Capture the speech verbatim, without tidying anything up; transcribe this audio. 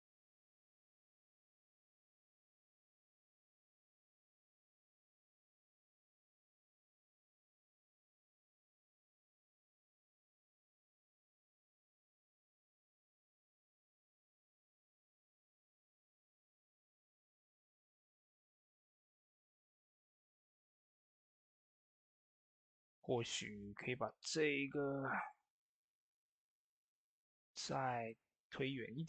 或许可以把这个再推远一点。